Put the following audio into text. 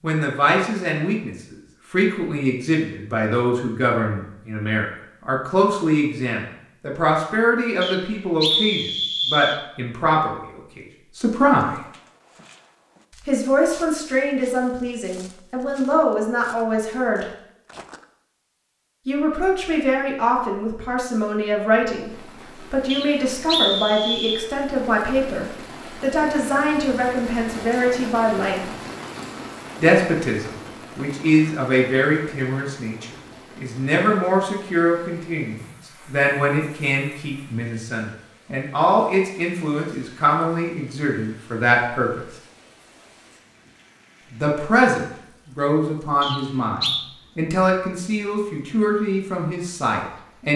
When the vices and weaknesses frequently exhibited by those who govern in America are closely examined, the prosperity of the people occasioned, but improperly occasioned, surprise. His voice when strained is unpleasing, and when low is not always heard. You reproach me very often with parsimony of writing, but you may discover by the extent of my paper that I design to recompense verity by length. Despotism, which is of a very timorous nature, is never more secure of continuance than when it can keep men asunder, and all its influence is commonly exerted for that purpose. The present grows upon his mind until it conceals futurity from his sight,